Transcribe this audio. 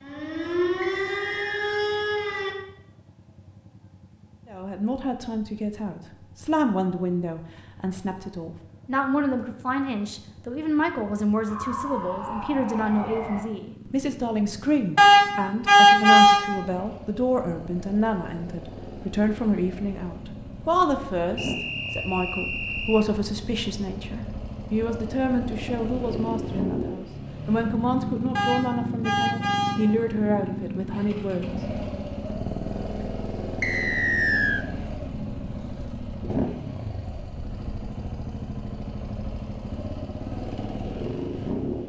Had not had time to get out. Slam went the window and snapped it off. Not one of them could fly an inch, though even Michael was in words with 2 syllables, and Peter did not know A from Z. Mrs. Darling screamed, and, as if in answer to a bell, the door opened and Nana entered, returned from her evening out. "Father first," said Michael, who was of a suspicious nature. He was determined to show who was master in that house, and when commands could not draw Nana from the kennel, he lured her out of it with honeyed words.